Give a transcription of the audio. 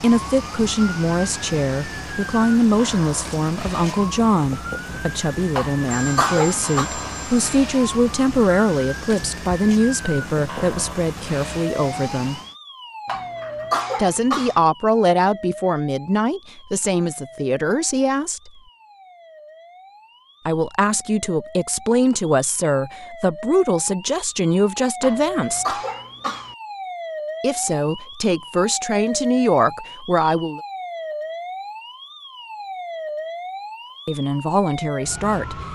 In a thick cushioned Morris chair reclined the motionless form of Uncle John, a chubby little man in a gray suit, whose features were temporarily eclipsed by the newspaper that was spread carefully over them. "Doesn't the opera let out before midnight, the same as the theaters?" he asked. "I will ask you to explain to us, sir, the brutal suggestion you have just advanced. If so, take first train to New York, where I will..." Gave an involuntary start.